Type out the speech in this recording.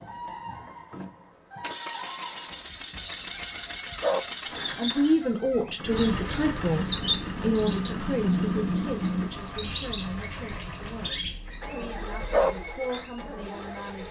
And we even ought to read the titles in order to praise the good taste which has been shown in the choice of the works. Trees and apples and choral company when a man is